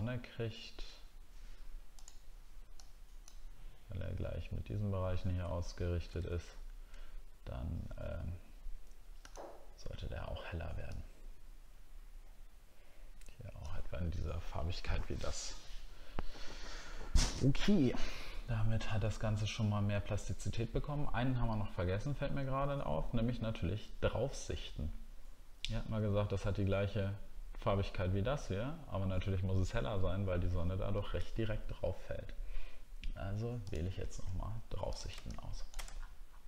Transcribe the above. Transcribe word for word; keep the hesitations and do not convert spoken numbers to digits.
er kriegt, weil er gleich mit diesen Bereichen hier ausgerichtet ist, dann ähm, sollte der auch heller werden. Hier auch etwa in dieser Farbigkeit wie das. Okay, damit hat das Ganze schon mal mehr Plastizität bekommen. Einen haben wir noch vergessen, fällt mir gerade auf, nämlich natürlich Draufsichten. Hier hat man gesagt, das hat die gleiche Farbigkeit wie das hier, aber natürlich muss es heller sein, weil die Sonne dadurch recht direkt drauf fällt. Also wähle ich jetzt nochmal Draufsichten aus.